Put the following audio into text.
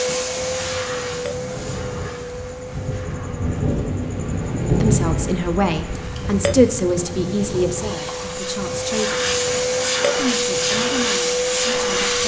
themselves in her way, and stood so as to be easily observed if the chance chose it.